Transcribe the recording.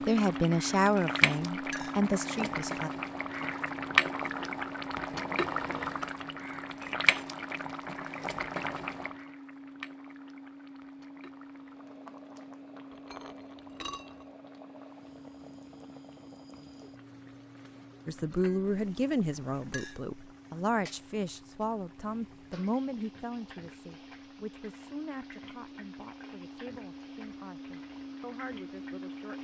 There had been a shower of rain, and the street was flooded. The Boolooroo had given his royal boot blue. A large fish swallowed Tom the moment he fell into the sea, which was soon after caught and bought for the table of King Arthur. So hard was this little short